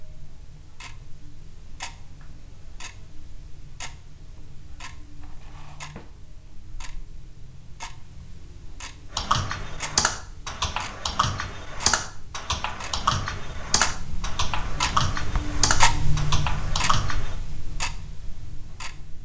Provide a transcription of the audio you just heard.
(no speech)